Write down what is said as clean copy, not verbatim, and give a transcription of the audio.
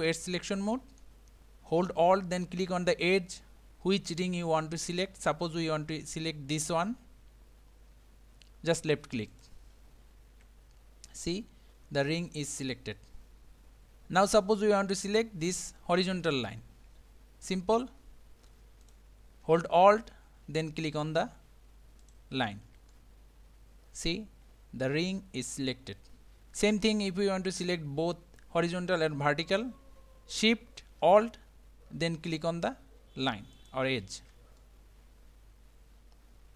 edge selection mode, hold Alt, then click on the edge which ring you want to select. Suppose we want to select this one, just left click. See, the ring is selected. Now suppose we want to select this horizontal line. Simple, hold Alt, then click on the line. See, the ring is selected. Same thing if we want to select both horizontal and vertical, Shift Alt, then click on the line or edge.